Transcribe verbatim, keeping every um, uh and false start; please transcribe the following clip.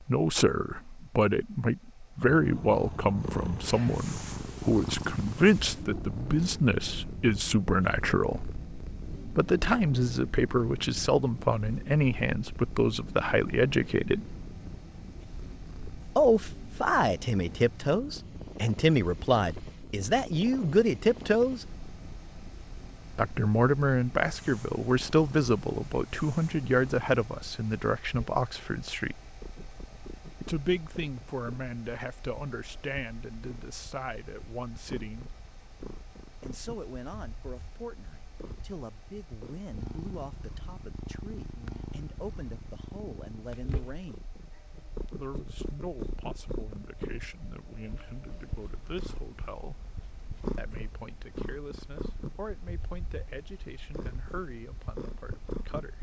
"No, sir, but it might very well come from someone who is convinced that the business is supernatural." "But the Times is a paper which is seldom found in any hands but those of the highly educated." "Oh, fie, Timmy Tiptoes!" And Timmy replied, "Is that you, Goody Tiptoes?" Doctor Mortimer and Baskerville were still visible about two hundred yards ahead of us in the direction of Oxford Street. "It's a big thing for a man to have to understand and to decide at one sitting." And so it went on for a fortnight, till a big wind blew off the top of the tree, and opened up the hole and let in the rain. "There was no possible indication that we intended to go to this hotel." That may point to carelessness, or it may point to agitation and hurry upon the part of the cutter.